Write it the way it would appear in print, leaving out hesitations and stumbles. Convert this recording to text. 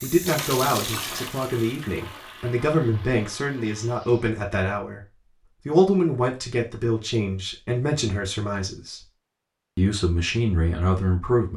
We did not go out until 6 o'clock in the evening, and the government bank certainly is not open at that hour. The old woman went to get the bill changed and mentioned her surmises. The use of machinery and other improvements